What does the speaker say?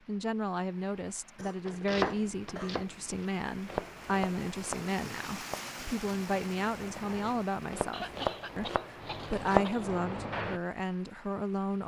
In general, I have noticed that it is very easy to be an interesting man. I am an interesting man now. People invite me out and tell me all about myself. But I have loved her and her alone